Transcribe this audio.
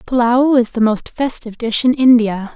Pulao is the most festive dish in India.